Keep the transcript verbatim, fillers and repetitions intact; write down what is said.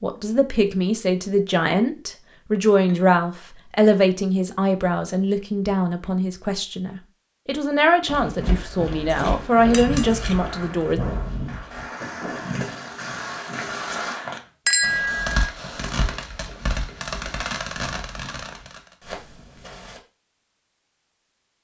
"What does the pygmy say to the giant?" rejoined Ralph, elevating his eyebrows and looking down upon his questioner. "It was a narrow chance that you saw me now, for I had only just come up to the door."